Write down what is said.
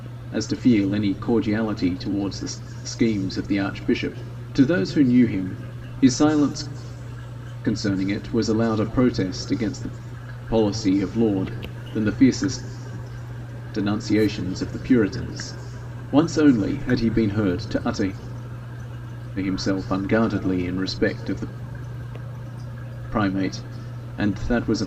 as to feel any cordiality towards the schemes of the Archbishop. To those who knew him, his silence concerning it was a louder protest against the policy of Laud than the fiercest denunciations of the Puritans. Once only had he been heard to utter himself unguardedly in respect of the primate, and that was